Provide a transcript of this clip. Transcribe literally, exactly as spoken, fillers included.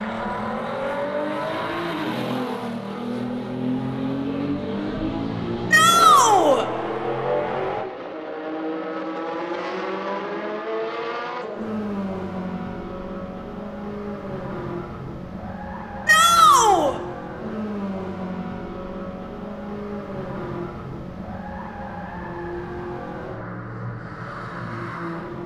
(no speech)